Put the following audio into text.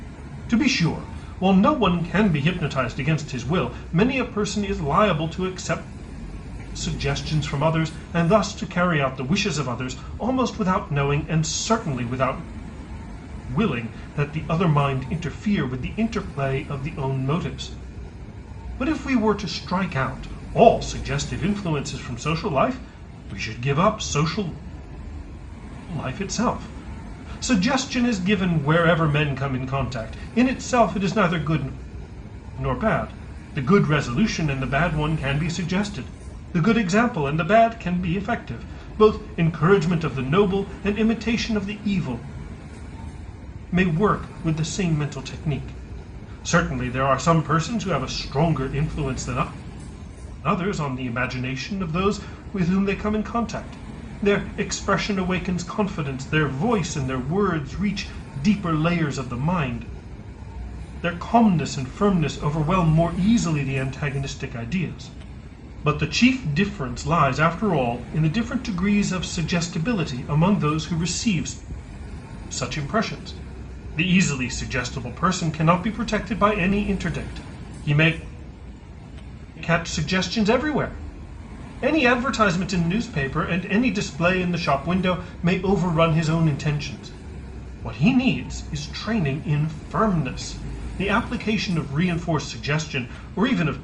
To be sure, while no one can be hypnotized against his will, many a person is liable to accept suggestions from others, and thus to carry out the wishes of others, almost without knowing, and certainly without willing, that the other mind interfere with the interplay of the own motives. But if we were to strike out all suggestive influences from social life, we should give up social life itself. Suggestion is given wherever men come in contact. In itself it is neither good nor bad. The good resolution and the bad one can be suggested. The good example and the bad can be effective, both encouragement of the noble and imitation of the evil may work with the same mental technique. Certainly there are some persons who have a stronger influence than others on the imagination of those with whom they come in contact. Their expression awakens confidence, their voice and their words reach deeper layers of the mind. Their calmness and firmness overwhelm more easily the antagonistic ideas. But the chief difference lies, after all, in the different degrees of suggestibility among those who receive such impressions. The easily suggestible person cannot be protected by any interdict. He may catch suggestions everywhere. Any advertisement in the newspaper and any display in the shop window may overrun his own intentions. What he needs is training in firmness. The application of reinforced suggestion, or even of